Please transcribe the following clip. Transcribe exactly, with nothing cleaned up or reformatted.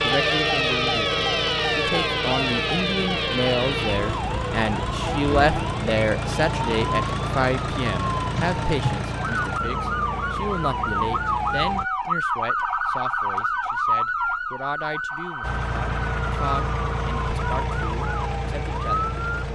directly from being here. She takes on the Indian males there, and she left there Saturday at five p m Have patience, Mister Figgs. She will not be late. Then, in her sweat, soft voice, she said, "What ought I to do, Mister Fogg?" Fogg and Passepartout said to each other,